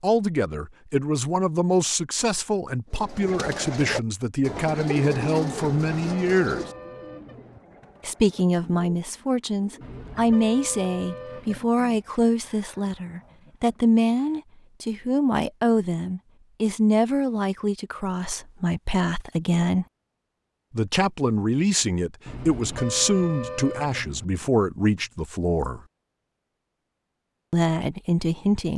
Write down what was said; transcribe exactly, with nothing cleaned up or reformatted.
Altogether, it was one of the most successful and popular exhibitions that the Academy had held for many years. Speaking of my misfortunes, I may say, before I close this letter, that the man to whom I owe them is never likely to cross my path again. The chaplain releasing it, it was consumed to ashes before it reached the floor. Led into hinting